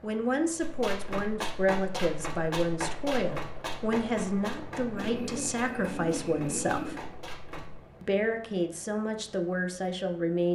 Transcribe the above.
When one supports one's relatives by one's toil, one has not the right to sacrifice oneself. Barricade, so much the worse I shall remain